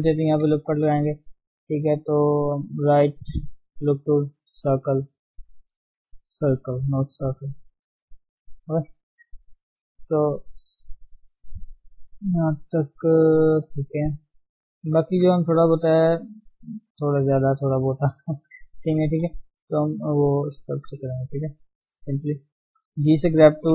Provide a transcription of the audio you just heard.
यदि यहाँ पे लूप कट लगाएंगे, ठीक है, तो right loop to circle not circle, तो यहाँ तक ठीक है। बाकी जो हम थोड़ा बहुत है, थोड़ा ज़्यादा थोड़ा बहुत सेम है, ठीक है, तो हम वो स्टेप से करेंगे, ठीक है। सिंपली जी से ग्रैब टू